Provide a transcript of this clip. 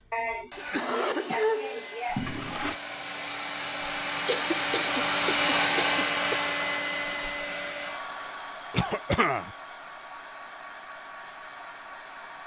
(no speech)